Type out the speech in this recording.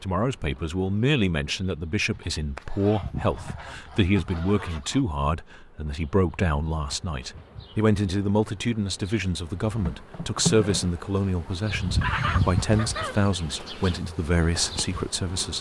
Tomorrow's papers will merely mention that the bishop is in poor health, that he has been working too hard, and that he broke down last night. He went into the multitudinous divisions of the government, took service in the colonial possessions, and by tens of thousands went into the various secret services.